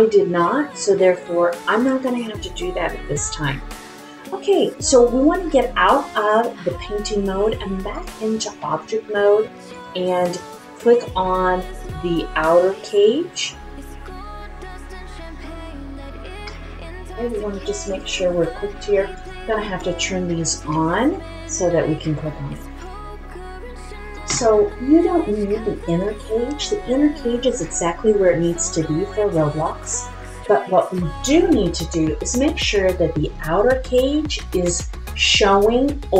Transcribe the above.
did not, so therefore I'm not going to have to do that at this time. Okay, so we want to get out of the painting mode and back into object mode and click on the outer cage. And we want to just make sure we're clicked here. I'm going to have to turn these on so that we can click on it. So you don't need the inner cage. The inner cage is exactly where it needs to be for Roblox. But what we do need to do is make sure that the outer cage is showing